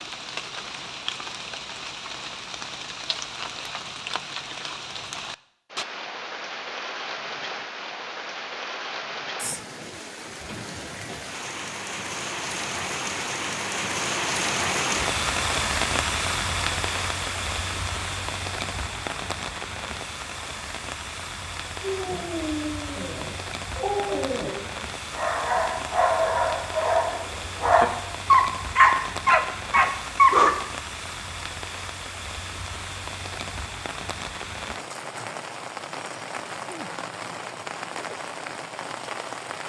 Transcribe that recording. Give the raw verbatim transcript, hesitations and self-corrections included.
(no speech)